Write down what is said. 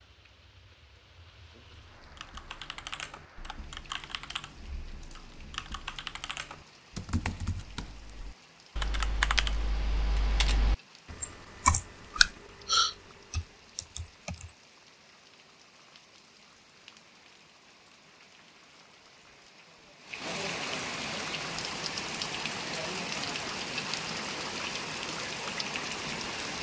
(no speech)